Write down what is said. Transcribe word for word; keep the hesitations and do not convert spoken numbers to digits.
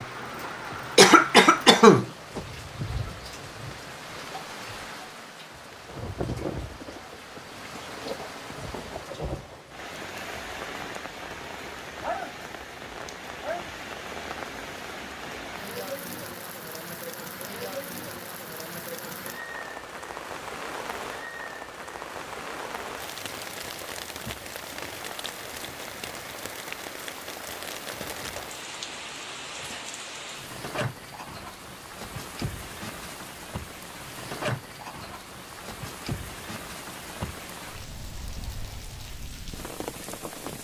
(no speech)